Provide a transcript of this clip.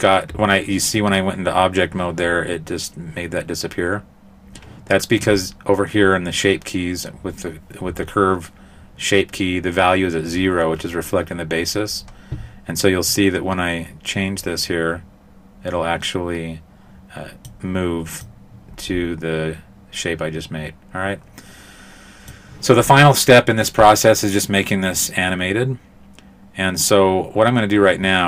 got, when I went into object mode there, it just made that disappear. That's because over here in the shape keys with the curve shape key, the value is at 0, which is reflecting the basis. And so you'll see that when I change this here, it'll actually move to the shape I just made. All right. So the final step in this process is just making this animated. And so what I'm going to do right now